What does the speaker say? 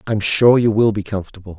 I'm sure you will be comfortable.